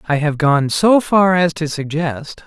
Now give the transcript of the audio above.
I have gone so far as to suggest